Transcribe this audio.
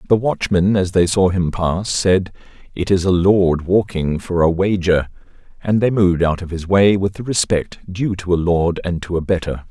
The watchmen, as they saw him pass, said, "It is a lord walking for a wager," and they moved out of his way with the respect due to a lord and to a better.